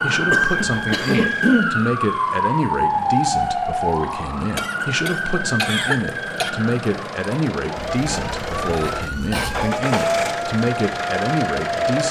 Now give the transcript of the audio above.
He should have put something in it to make it, at any rate, decent before we came in. He should have put something in it to make it, at any rate, decent before we came in. And in it to make it, at any rate, decent.